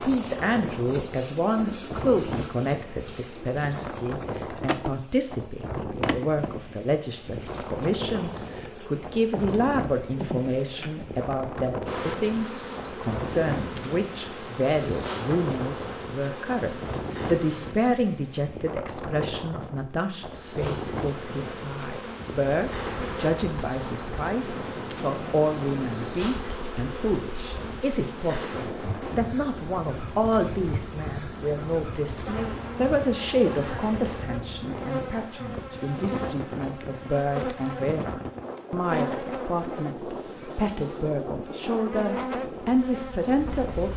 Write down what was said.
Prince Andrew, as one closely connected with Speransky and participating in the work of the Legislative Commission, could give reliable information about that sitting, concerning which various rumors were current. The despairing, dejected expression of Natasha's face caught his eye. Burke, judging by his pipe, thought all women weak and foolish. Is it possible that not one of all these men will notice me? There was a shade of condescension and patronage in this treatment of Burke and Vera. Mild, partner patted Burke on the shoulder, and with parental